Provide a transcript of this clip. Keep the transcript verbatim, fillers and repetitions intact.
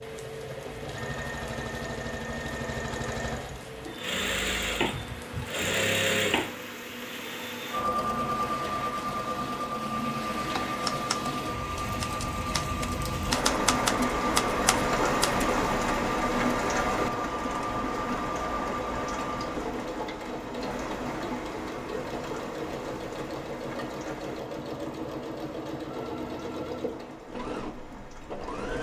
(no speech)